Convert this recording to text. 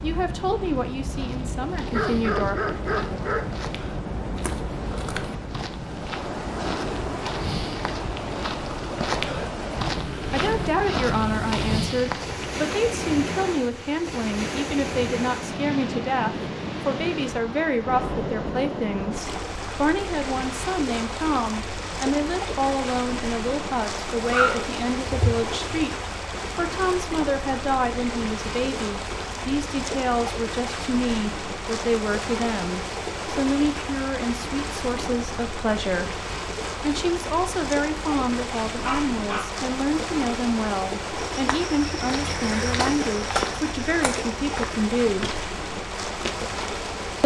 You have told me what you see in summer, continued Dorothy. I don't doubt it, Your Honor, I answered, but they'd soon kill me with handling, even if they did not scare me to death, for babies are very rough with their playthings. Barney had one son named Tom, and they lived all alone in a little hut away at the end of the village street, for Tom's mother had died when he was a baby. These details were just to me what they were to them, so many pure and sweet sources of pleasure. And she was also very fond of all the animals, and learned to know them well, and even to understand their language, which very few people can do.